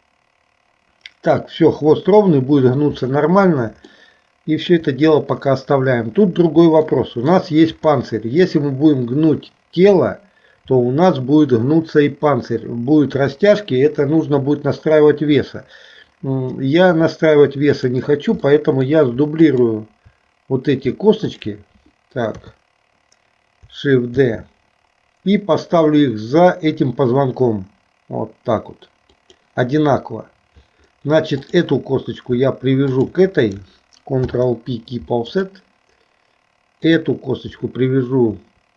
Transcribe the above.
Так, все, хвост ровный, будет гнуться нормально. И все это дело пока оставляем. Тут другой вопрос. У нас есть панцирь. Если мы будем гнуть тело, то у нас будет гнуться и панцирь. Будут растяжки, это нужно будет настраивать веса. Я настраивать веса не хочу, поэтому я сдублирую вот эти косточки. Так, Shift-D. И поставлю их за этим позвонком. Вот так вот. Одинаково. Значит, эту косточку я привяжу к этой. Ctrl-P, Keep Offset. Эту косточку привяжу